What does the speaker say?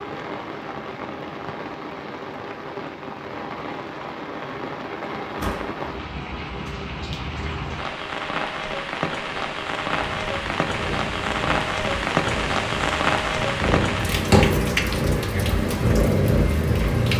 (no speech)